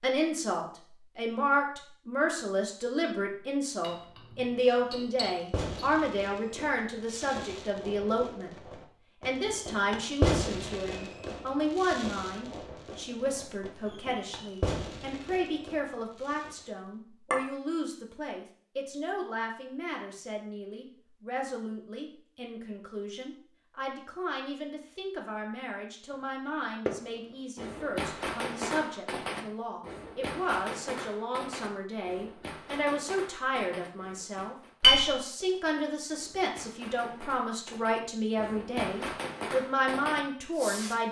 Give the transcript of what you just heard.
An insult, a marked, merciless, deliberate insult. In the open day, Armadale returned to the subject of the elopement. And this time she listened to him. Only one, mind, she whispered coquettishly. And pray be careful of Blackstone, or you'll lose the place. It's no laughing matter, said Neelie, resolutely, in conclusion. I decline even to think of our marriage till my mind is made easy first on the subject of the law. It was such a long summer day, and I was so tired of myself. I shall sink under the suspense if you don't promise to write to me every day, with my mind torn by